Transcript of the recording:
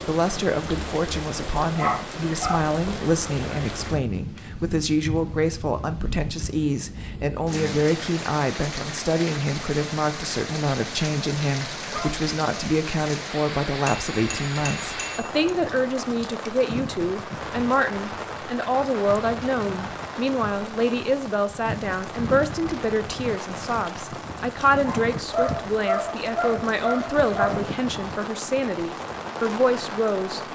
The lustre of good fortune was upon him; he was smiling, listening, and explaining, with his usual graceful unpretentious ease, and only a very keen eye bent on studying him could have marked a certain amount of change in him which was not to be accounted for by the lapse of 18 months. "A thing that urges me to forget you two, and Martin, and all the world I've known." Meanwhile Lady Isabel sat down and burst into bitter tears and sobs. I caught in Drake's swift glance the echo of my own thrill of apprehension for her sanity. Her voice rose.